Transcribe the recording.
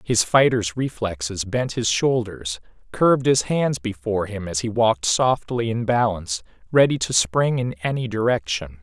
His fighter's reflexes bent his shoulders, curved his hands before him as he walked softly in balance, ready to spring in any direction.